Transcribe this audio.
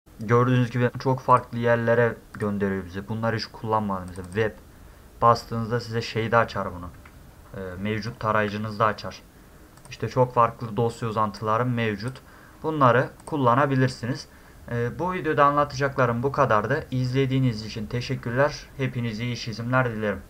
Gördüğünüz gibi çok farklı yerlere gönderiyor bizi. Bunları hiç kullanmadım. Mesela web bastığınızda size şeyi de açar bunu. Mevcut tarayıcınız da açar. İşte çok farklı dosya uzantılarım mevcut. Bunları kullanabilirsiniz. Bu videoda anlatacaklarım bu kadardı. İzlediğiniz için teşekkürler. Hepinize iyi çizimler dilerim.